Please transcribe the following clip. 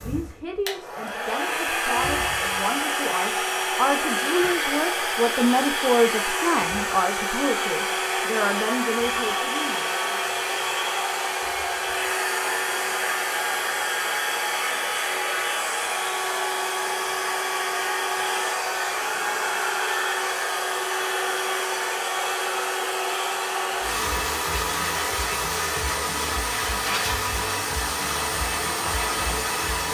These hideous and delicate products of wonderful art are to dreamers' work what the metaphors of slang are to poetry. There are none below poetry.